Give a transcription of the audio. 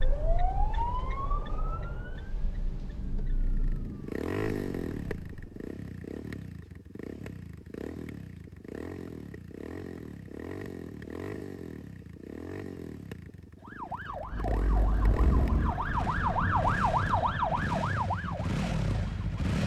(no speech)